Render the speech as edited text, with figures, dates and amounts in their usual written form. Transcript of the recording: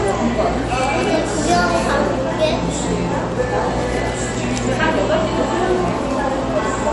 (no speech)